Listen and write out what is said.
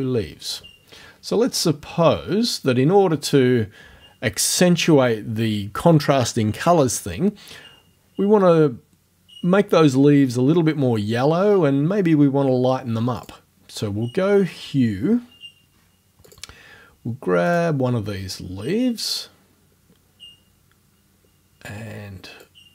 leaves. So let's suppose that in order to accentuate the contrasting colours thing, we want to make those leaves a little bit more yellow, and maybe we want to lighten them up. So we'll go hue, we'll grab one of these leaves and